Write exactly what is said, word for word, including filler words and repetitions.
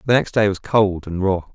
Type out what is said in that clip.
The next day was cold and raw.